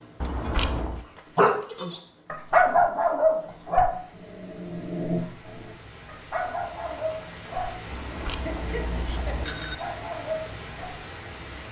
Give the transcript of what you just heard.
(no speech)